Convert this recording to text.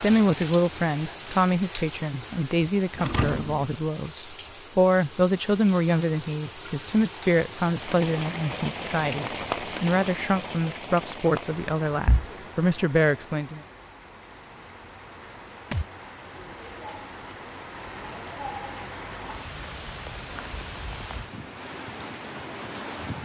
Simon was his little friend, Tommy his patron, and Daisy the comforter of all his woes. For, though the children were younger than he, his timid spirit found its pleasure in innocent society, and rather shrunk from the rough sports of the elder lads, for Mr. Bear explained to him.